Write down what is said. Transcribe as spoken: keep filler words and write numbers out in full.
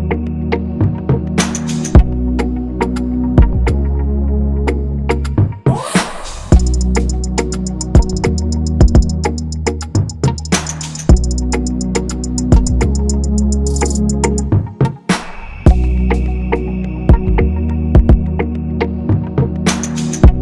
(no speech)